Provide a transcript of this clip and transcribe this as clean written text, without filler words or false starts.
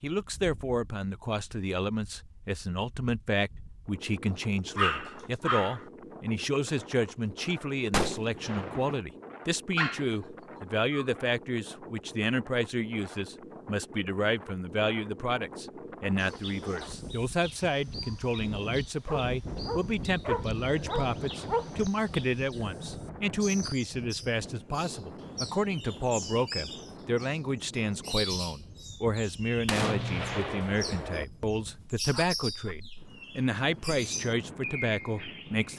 He looks therefore upon the cost of the elements as an ultimate fact which he can change little, if at all, and he shows his judgment chiefly in the selection of quality. This being true, the value of the factors which the enterpriser uses must be derived from the value of the products, and not the reverse. Those outside, controlling a large supply, will be tempted by large profits to market it at once, and to increase it as fast as possible. According to Paul Broca, their language stands quite alone, or has mere analogies with the American type. Holds the tobacco trade, and the high price charged for tobacco makes